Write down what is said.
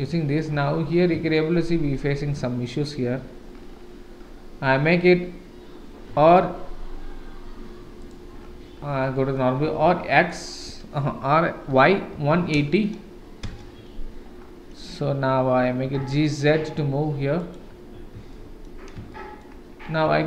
using this. Now here you can able to see we facing some issues here. I make it or go to normal or X or Y 180. So now I make it GZ to move here. Now I